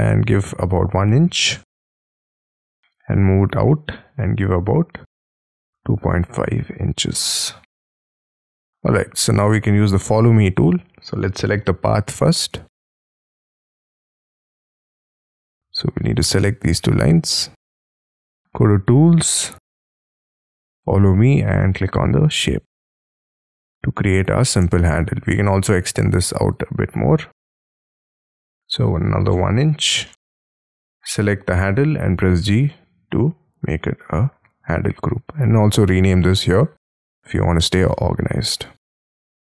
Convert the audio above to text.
and give about 1 inch, and move it out and give about 2.5 inches. Alright, so now we can use the follow me tool. So let's select the path first. So we need to select these 2 lines. Go to tools, follow me, and click on the shape to create our simple handle. We can also extend this out a bit more. So another 1 inch. Select the handle and press G to make it a handle group, and also rename this here if you want to stay organized.